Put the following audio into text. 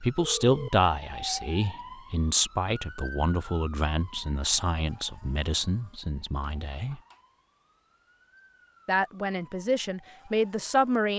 People still die, I see, in spite of the wonderful advance in the science of medicine since my day." That, when in position, made the submarine